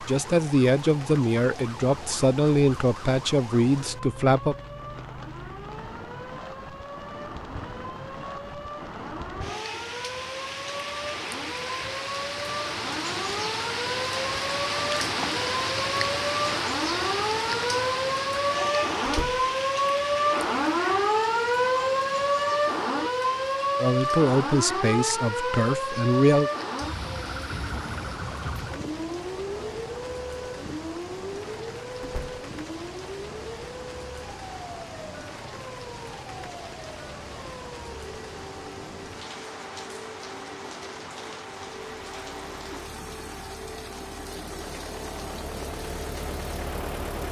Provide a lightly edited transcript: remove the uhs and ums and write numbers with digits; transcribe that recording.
Just as the edge of the mere, it dropped suddenly into a patch of reeds to flap up. A little open space of turf and real.